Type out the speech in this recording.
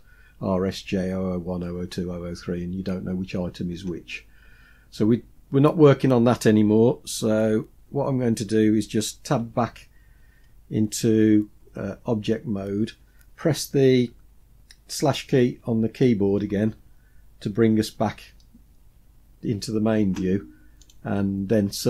RSJ 001, 002, 003, and you don't know which item is which. So we're not working on that anymore. So what I'm going to do is just tab back into object mode, press the / key on the keyboard again to bring us back into the main view, and then